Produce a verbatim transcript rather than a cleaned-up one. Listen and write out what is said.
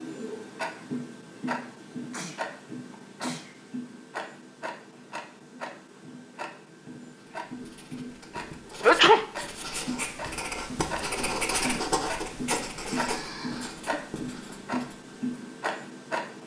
(no speech)